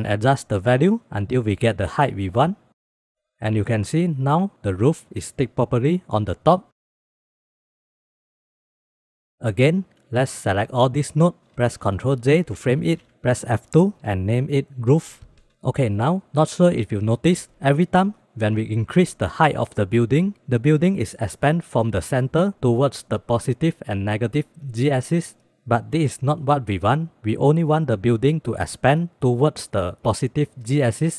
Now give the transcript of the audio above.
Adjust the value until we get the height we want. And you can see now the roof is stick properly on the top. Again, let's select all these nodes, press Ctrl J to frame it, press F2 and name it roof. Okay, now, not sure if you notice, every time when we increase the height of the building is expanded from the center towards the positive and negative z-axis. But this is not what we want. We only want the building to expand towards the positive z-axis.